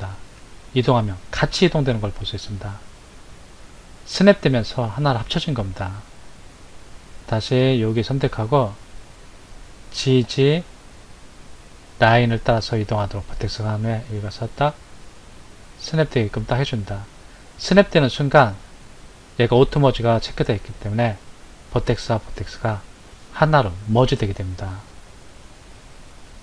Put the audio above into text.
이동하면 같이 이동되는 걸 볼 수 있습니다. 스냅되면서 하나로 합쳐진 겁니다. 다시 여기 선택하고 지지 라인을 따라서 이동하도록 버텍스 다음에 여기 가서 딱 스냅되게끔 딱 해준다. 스냅되는 순간 얘가 오토머지가 체크되어 있기 때문에 버텍스와 버텍스가 하나로 머지되게 됩니다.